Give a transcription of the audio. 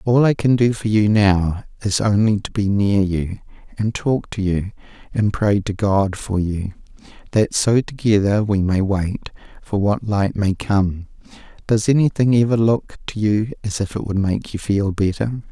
All I can do for you now is only to be near you and talk to you and pray to God for you, that so together we may wait for what light may come. Does anything ever look to you as if it would make you feel better?